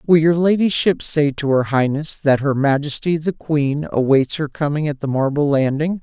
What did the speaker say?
Will your ladyship say to her highness that her majesty the queen awaits her coming at the marble landing?